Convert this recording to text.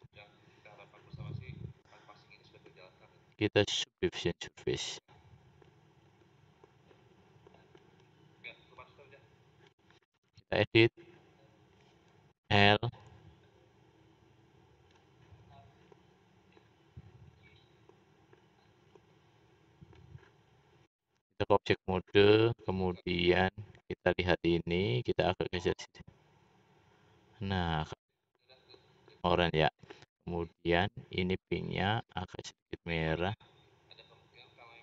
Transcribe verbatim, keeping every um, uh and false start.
Kita subdivision surface. Kita edit L kita ke objek mode, kemudian kita lihat ini, kita agak geser sini. Nah, oranye ya. Kemudian ini pinknya agak sedikit merah.